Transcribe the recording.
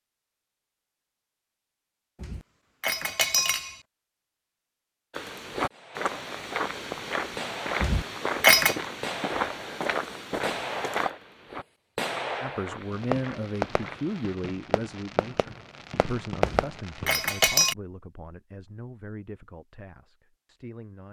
Trappers were men of a peculiarly resolute nature, a person unaccustomed to it may possibly look upon it as no very difficult task. Stealing